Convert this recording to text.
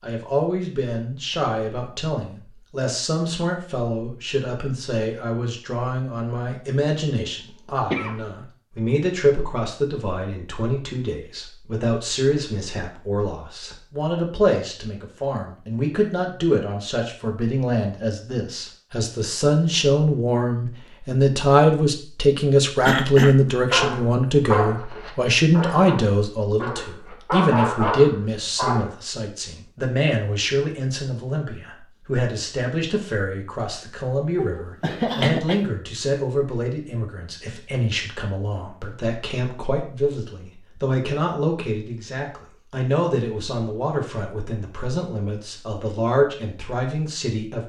I have always been shy about telling, lest some smart fellow should up and say I was drawing on my imagination. I am not. We made the trip across the divide in 22 days, without serious mishap or loss. Wanted a place to make a farm, and we could not do it on such forbidding land as this. As the sun shone warm, and the tide was taking us rapidly in the direction we wanted to go, why shouldn't I doze a little too, even if we did miss some of the sightseeing? The man was surely Ensign of Olympia, who had established a ferry across the Columbia River and had lingered to set over belated immigrants if any should come along. That camp quite vividly, though I cannot locate it exactly. I know that it was on the waterfront within the present limits of the large and thriving city of